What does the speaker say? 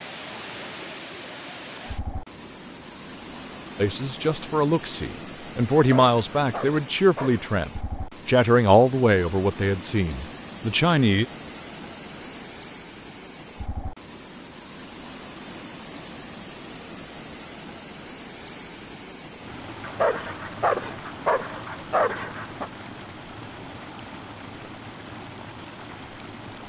Places just for a look-see, and 40 miles back they would cheerfully tramp, chattering all the way over what they had seen. The Chinese